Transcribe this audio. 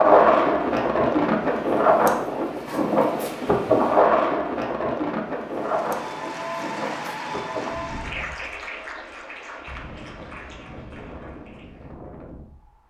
(no speech)